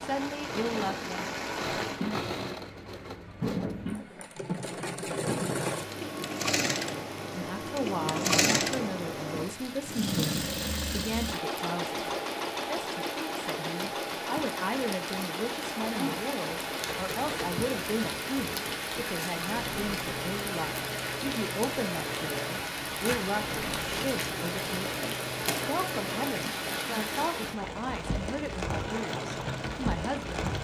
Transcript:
Suddenly, you love them. And after a while, one after another of those who listened to him began to get drowsy. "That's the truth," said he. "I would either have been the richest man in the world, or else I would have been a king, if it had not been for ill luck. If you open that door, ill luck should overtake you. It fell from heaven, for I saw it with my eyes and heard it with my ears. My husband,